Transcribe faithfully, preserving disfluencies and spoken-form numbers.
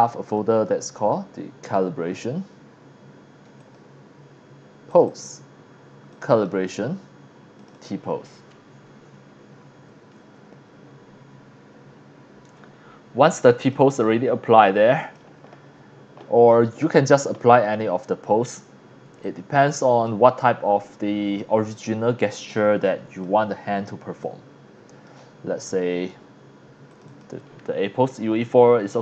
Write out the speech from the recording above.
have a folder that's called the calibration, post, calibration, tpost. Once the tpost already applied there, or you can just apply any of the posts. It depends on what type of the original gesture that you want the hand to perform. Let's say the, the A post U E four is